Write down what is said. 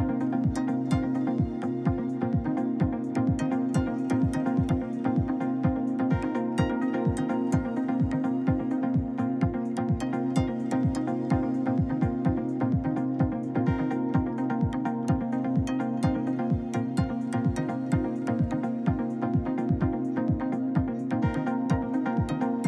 (no speech)